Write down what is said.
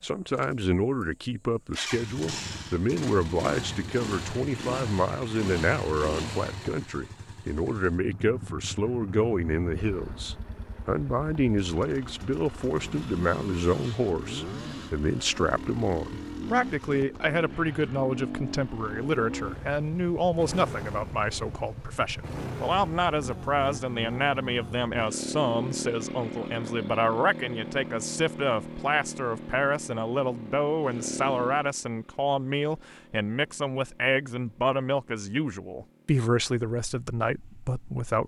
Sometimes, in order to keep up the schedule, the men were obliged to cover 25 miles in an hour on flat country in order to make up for slower going in the hills. Unbinding his legs, Bill forced him to mount his own horse and then strapped him on. Practically, I had a pretty good knowledge of contemporary literature and knew almost nothing about my so-called profession. Well, I'm not as apprised in the anatomy of them as some, says Uncle Emsley, but I reckon you take a sift of plaster of Paris and a little dough and saleratus and cornmeal and mix them with eggs and buttermilk as usual. Feverishly the rest of the night, but without